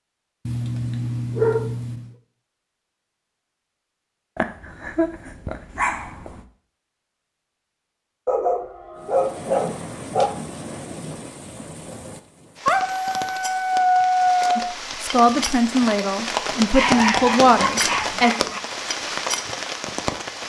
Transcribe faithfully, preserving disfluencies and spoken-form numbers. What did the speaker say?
Scald the prints and ladle and put them in cold water. As